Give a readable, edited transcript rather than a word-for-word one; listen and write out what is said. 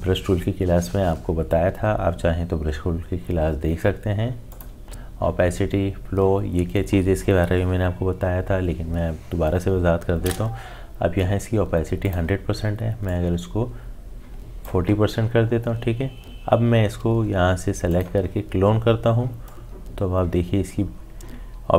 Brush tool की class में आपको बताया था, आप चाहें तो ब्रश टूल की क्लास देख सकते हैं। ऑपेसिटी, फ्लो, ये क्या चीज़ है इसके बारे में मैंने आपको बताया था, लेकिन मैं दोबारा से वजाहत कर देता हूँ। अब यहाँ इसकी ऑपेसिटी 100% है, मैं अगर इसको 40% कर देता हूँ, ठीक है। अब मैं इसको यहाँ से सेलेक्ट करके क्लोन करता हूँ, तो अब आप देखिए इसकी